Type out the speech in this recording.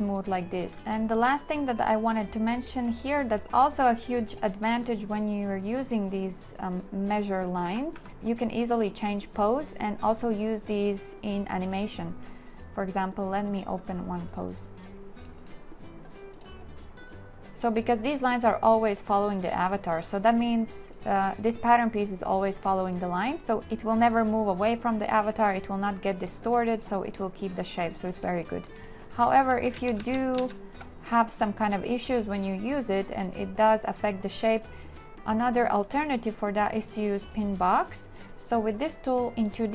smooth like this. And the last thing that I wanted to mention here, that's also a huge advantage when you're using these measure lines. You can easily change pose and also use these in animation. For example, let me open one pose. So because these lines are always following the avatar, so that means this pattern piece is always following the line. So it will never move away from the avatar, it will not get distorted, so it will keep the shape, so it's very good. However, if you do have some kind of issues when you use it and it does affect the shape, another alternative for that is to use Pinbox. So with this tool in 2D,